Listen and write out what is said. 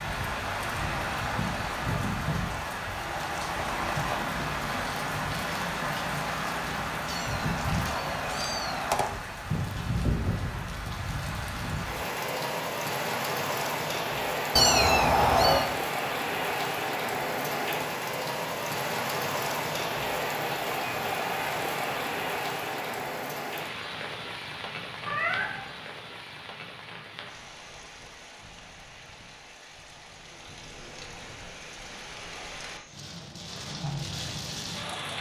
(no speech)